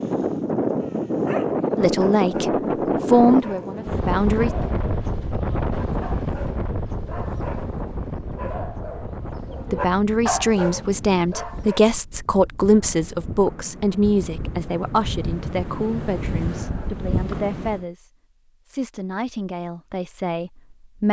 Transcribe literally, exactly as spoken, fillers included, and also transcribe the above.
Little Lake, formed where one of the boundaries the boundary streams was dammed. The guests caught glimpses of books and music as they were ushered into their cool bedrooms, comfortably under their feathers. Sister Nightingale, they say,